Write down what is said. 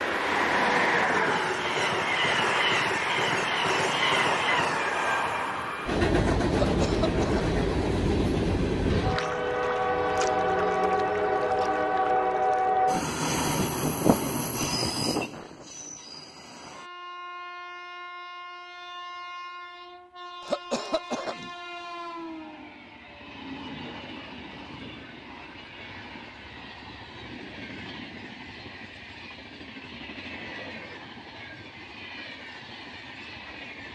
(no speech)